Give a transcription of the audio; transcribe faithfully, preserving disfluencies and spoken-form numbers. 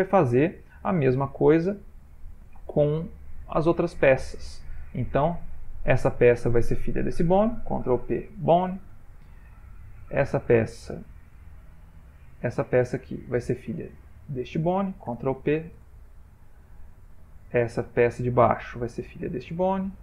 vai fazer a mesma coisa com as outras peças. Então, essa peça vai ser filha desse bone, control P, bone. Essa peça, essa peça aqui vai ser filha deste bone, control P. Essa peça de baixo vai ser filha deste bone.